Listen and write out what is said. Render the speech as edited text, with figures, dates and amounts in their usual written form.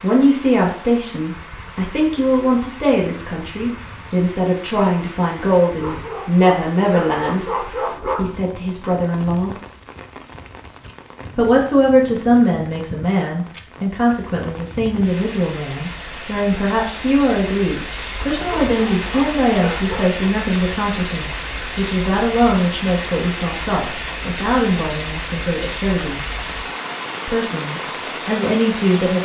When you see our station, I think you will want to stay in this country, instead of trying to find gold in Never Never Land," he said to his brother-in-law. But whatsoever to some men makes a man, and consequently the same individual man, wherein perhaps few are agreed, personal identity can by us be placed in nothing but consciousness, which is that alone which makes what we call self, without involving us in great absurdities. Persons, as any two that have